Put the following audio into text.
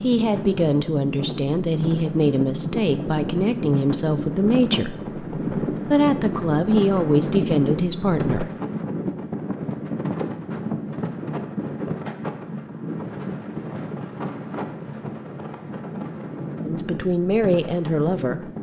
He had begun to understand that he had made a mistake by connecting himself with the Major, but at the club he always defended his partner. Between Mary and her lover